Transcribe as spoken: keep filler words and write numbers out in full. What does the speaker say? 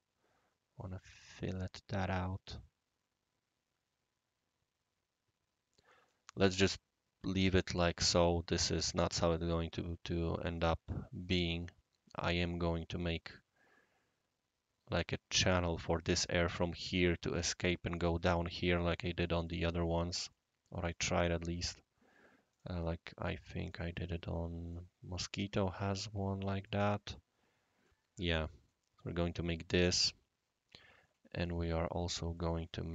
want to fillet that out. Let's just leave it like so. This is not how it's going to, to end up being. I am going to make like a channel for this air from here to escape and go down here like I did on the other ones, or I tried at least. Uh, like I think I did it on Mosquito has one like that. Yeah, we're going to make this, and we are also going to